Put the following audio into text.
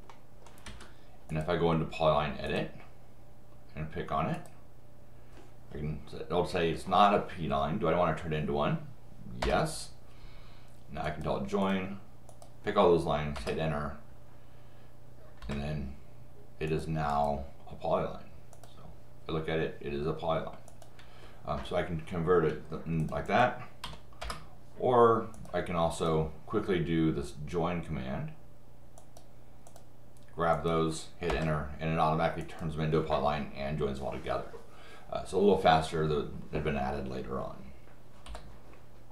And if I go into polyline edit and pick on it, it'll say it's not a p-line. Do I want to turn it into one? Yes. Now I can tell it join, pick all those lines, hit enter, and then it is now a polyline. So if I look at it, it is a polyline. So I can convert it like that, or I can also quickly do this join command, grab those, hit enter, and it automatically turns them into a polyline and joins them all together. So a little faster, that had been added later on.